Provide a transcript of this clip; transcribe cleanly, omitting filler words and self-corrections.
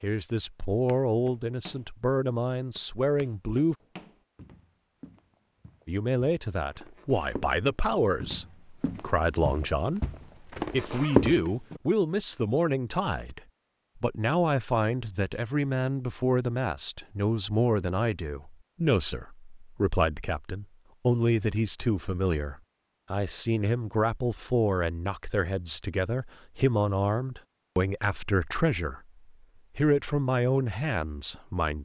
Here's this poor old innocent bird of mine swearing blue. You may lay to that. Why, by the powers, cried Long John. If we do, we'll miss the morning tide. But now I find that every man before the mast knows more than I do. No, sir, replied the captain, only that he's too familiar. I seen him grapple 4 and knock their heads together, him unarmed, going after treasure. Hear it from my own hands, mind